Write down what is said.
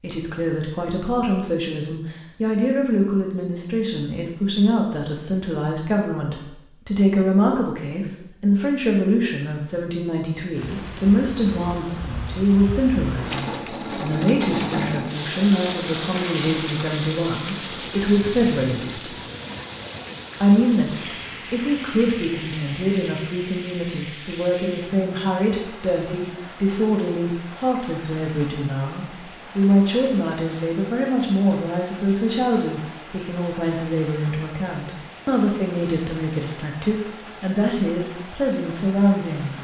It is clear that, quite apart from socialism, the idea of local administration is pushing out that of centralized government. To take a remarkable case, in the French Revolution of 1793, the most advanced party was centralizing. In the latest French Revolution, that of the Commune of 1871, it was federalism. I mean this. If we could be contented in a free community to work in the same hurried, dirty, disorderly, heartless way as we do now, we might shorten our day's labor very much more than I suppose we shall do, taking all kinds of labor into account. Another thing needed to make it attractive, and that is pleasant surroundings.